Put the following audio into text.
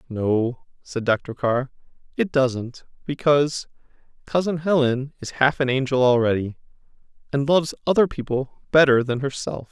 No, said Dr. Carr, it doesn't, because Cousin Helen is half an angel already, and loves other people better than herself.